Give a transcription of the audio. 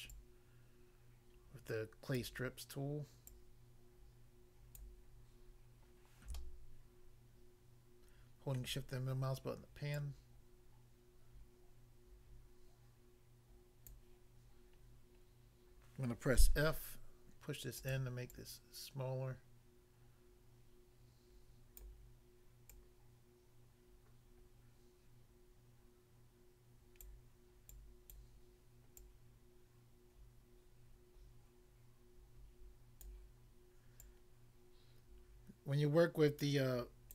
with the clay strips tool. Holding shift and middle mouse button to pan. I'm going to press F, push this in to make this smaller. When you work with the